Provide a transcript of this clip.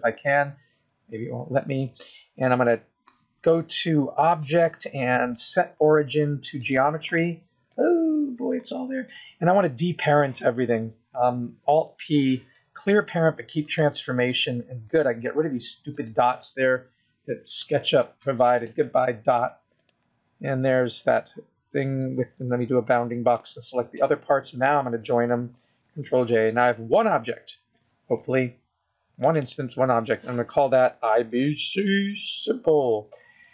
if I can. Maybe it won't let me. And I'm going to go to Object and set origin to geometry. Oh boy, it's all there. And I want to deparent everything. Alt-P, clear parent but keep transformation. And good, I can get rid of these stupid dots there that SketchUp provided. Goodbye, dot. And there's that thing with, and let me do a bounding box and select the other parts. Now I'm going to join them. Control J. Now I have one object. Hopefully, one instance, one object. I'm going to call that IBC simple.